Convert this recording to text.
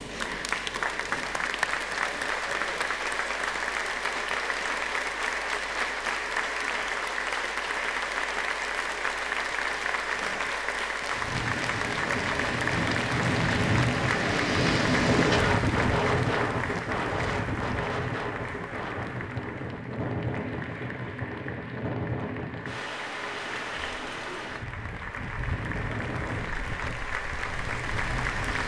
(no speech)